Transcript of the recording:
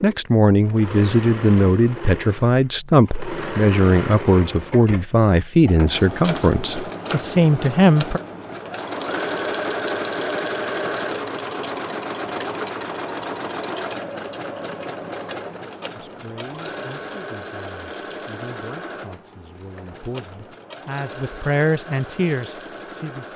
Next morning, we visited the noted petrified stump, measuring upwards of 45 feet in circumference. It seemed to him as with prayers and tears,